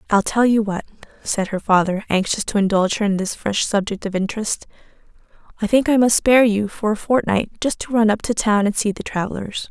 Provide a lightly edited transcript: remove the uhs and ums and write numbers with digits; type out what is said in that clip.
"I'll tell you what," said her father, anxious to indulge her in this fresh subject of interest. "I think I must spare you for a fortnight just to run up to town and see the travelers.